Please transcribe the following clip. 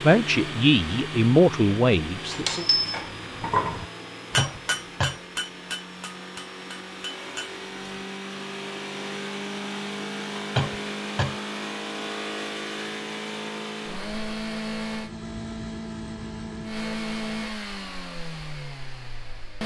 Vouch it, ye immortal waves that